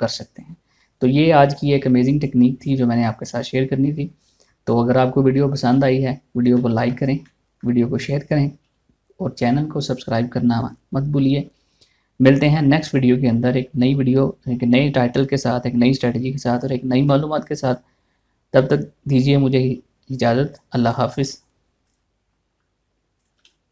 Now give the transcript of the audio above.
कर सकते हैं। तो ये आज की एक अमेजिंग टेक्निक थी जो मैंने आपके साथ शेयर करनी थी। तो अगर आपको वीडियो पसंद आई है, वीडियो को लाइक करें, वीडियो को शेयर करें और चैनल को सब्सक्राइब करना मत भूलिए। मिलते हैं नेक्स्ट वीडियो के अंदर एक नई वीडियो, एक नए टाइटल के साथ, एक नई स्ट्रेटजी के साथ और एक नई मालूमात के साथ। तब तक दीजिए मुझे इजाज़त। अल्लाह हाफिज़।